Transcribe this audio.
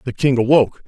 The king awoke,